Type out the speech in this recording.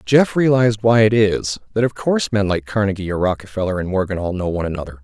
Jeff realized why it is that if course men like Carnegie or Rockefeller and Morgan all know one another.